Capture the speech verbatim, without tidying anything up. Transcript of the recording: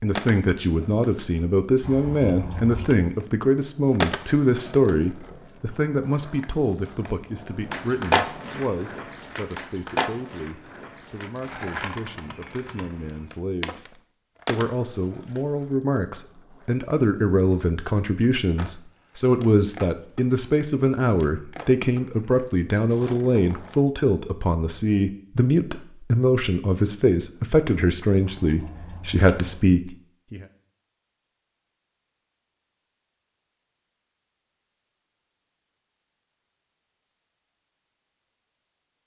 And the thing that you would not have seen about this young man, and the thing of the greatest moment to this story, the thing that must be told if the book is to be written, was, let us face it bravely, the remarkable condition of this young man's legs. There were also moral remarks and other irrelevant contributions. So it was that, in the space of an hour, they came abruptly down a little lane full tilt upon the sea. The mute emotion of his face affected her strangely. She had to speak. He had